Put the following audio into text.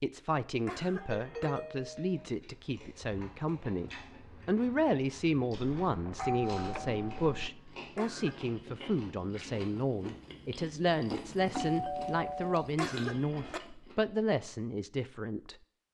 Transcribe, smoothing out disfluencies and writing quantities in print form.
Its fighting temper doubtless leads it to keep its own company, and we rarely see more than one singing on the same bush, or seeking for food on the same lawn. It has learned its lesson, like the robins in the north, but the lesson is different.